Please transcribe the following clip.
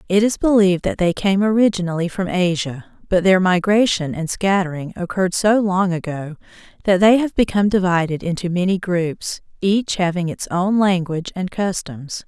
It is believed that they came originally from Asia, but their migration and scattering occurred so long ago that they have become divided into many groups, each having its own language and customs.